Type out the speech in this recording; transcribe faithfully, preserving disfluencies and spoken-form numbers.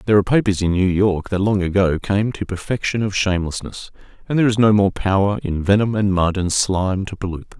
There are papers in New York that long ago came to perfection of shamelessness, and there is no more power in venom and mud and slime to pollute.